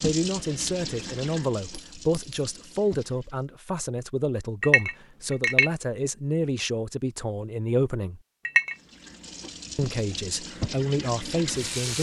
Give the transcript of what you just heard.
They do not insert it in an envelope, but just fold it up and fasten it with a little gum, so that the letter is nearly sure to be torn in the opening. Cages only are faces being